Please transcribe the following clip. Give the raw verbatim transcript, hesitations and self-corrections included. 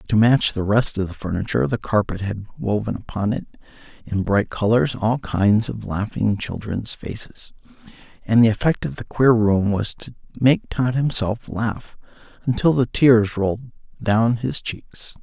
To match the rest of the furniture, the carpet had woven upon it, in bright colors, all kinds of laughing children's faces. And the effect of the queer room was to make Todd himself laugh until the tears rolled down his cheeks.